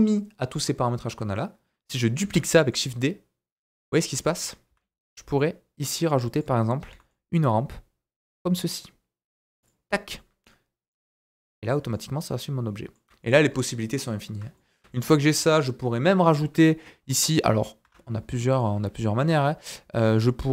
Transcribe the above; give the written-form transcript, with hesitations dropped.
mis à tous ces paramétrages qu'on a là, si je duplique ça avec Shift D, vous voyez ce qui se passe? Je pourrais ici rajouter par exemple une rampe comme ceci. Tac. Et là, automatiquement, ça assume mon objet. Et là, les possibilités sont infinies. Une fois que j'ai ça, je pourrais même rajouter ici, alors on a plusieurs manières, je pourrais